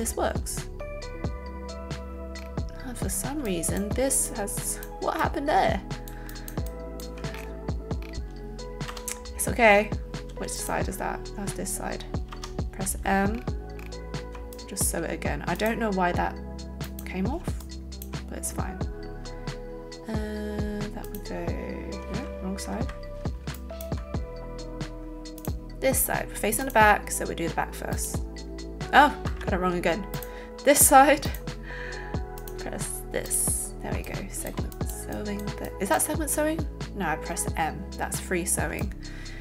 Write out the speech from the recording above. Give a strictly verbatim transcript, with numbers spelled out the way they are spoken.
this works. And for some reason, this has... What happened there? It's okay. Which side is that? That's this side. Press M. Just sew it again. I don't know why that came off, but it's fine. Uh, that would go... No, wrong side. This side. We're facing the back, so we do the back first. Oh, got it wrong again. This side. Press this. There we go. Segment sewing. Is that segment sewing? No, I press M. That's free sewing.